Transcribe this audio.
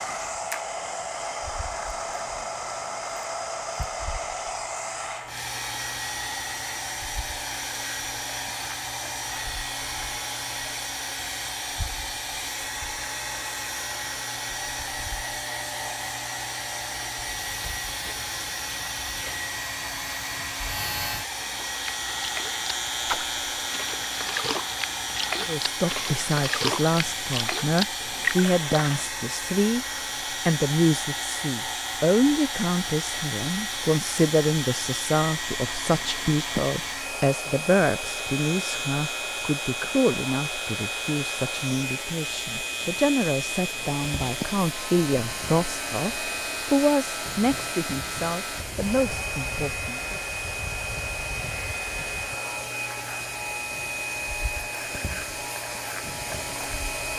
We'll stop beside this last partner. We had danced with 3 and the music ceased. Only Countess Helen, considering the society of such people as the Bergs beneath her, could be cruel enough to refuse such an invitation. The general sat down by Count William Rostov, who was, next to himself, the most important.